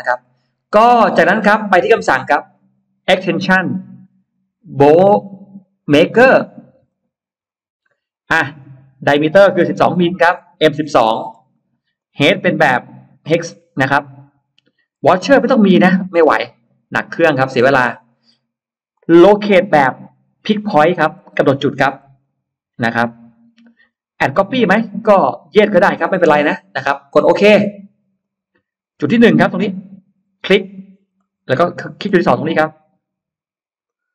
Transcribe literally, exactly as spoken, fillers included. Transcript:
ครับก็จากนั้นครับไปที่คำสั่งครับ extension bow maker อ่ะ diameter คือสิบสองมิลครับ เอ็ม สิบสอง head เป็นแบบ hex นะครับ washer ไม่ต้องมีนะไม่ไหวหนักเครื่องครับเสียเวลา locate แบบ pick point ครับกำหนดจุดครับนะครับ add copy ไหมก็เย็ดก็ได้ครับไม่เป็นไรนะนะครับกดโอเคจุดที่หนึ่งครับตรงนี้คลิกแล้วก็คลิกจุดที่สองตรงนี้ครับ